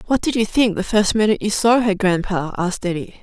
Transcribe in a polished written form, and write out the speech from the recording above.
"What did you think the first minute you saw her, Grandpa?" asked Eddie.